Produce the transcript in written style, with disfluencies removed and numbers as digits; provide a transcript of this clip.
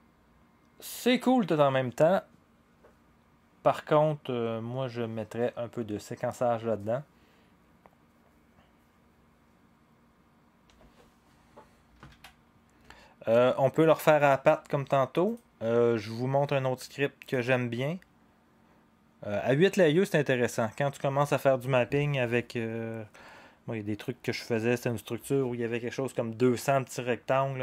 C'est cool tout en même temps. Par contre, moi je mettrais un peu de séquençage là-dedans. On peut le refaire à la patte comme tantôt. Je vous montre un autre script que j'aime bien. À 8 layers, c'est intéressant. Quand tu commences à faire du mapping avec... moi, il y a des trucs que je faisais, c'était une structure où il y avait quelque chose comme 200 petits rectangles.